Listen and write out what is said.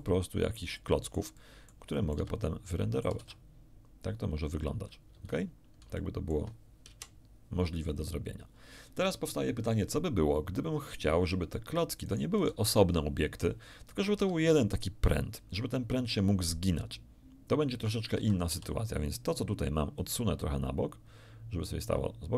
po prostu jakichś klocków, które mogę potem wyrenderować. Tak to może wyglądać. Ok? Tak by to było możliwe do zrobienia. Teraz powstaje pytanie, co by było, gdybym chciał, żeby te klocki to nie były osobne obiekty, tylko żeby to był jeden taki pręt, żeby ten pręt się mógł zginać. To będzie troszeczkę inna sytuacja, więc to, co tutaj mam, odsunę trochę na bok, żeby sobie stało z boku.